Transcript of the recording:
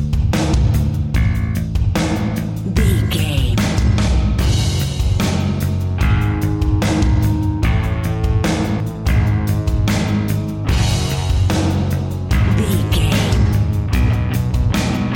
(no speech)